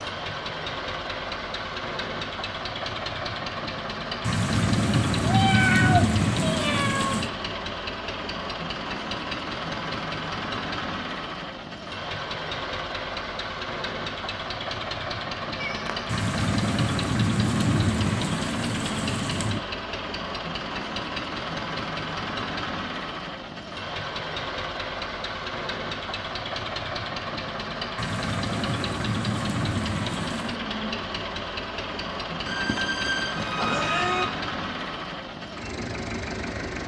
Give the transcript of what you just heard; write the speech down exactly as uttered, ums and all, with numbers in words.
(no speech)